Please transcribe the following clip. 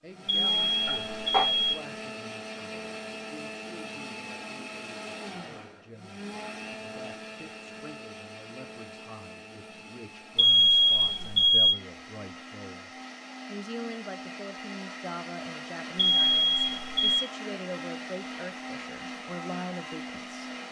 Hey, New Zealand, like the Philippines, Java, and the Japanese islands, is situated over a great earth fissure, or line of weakness,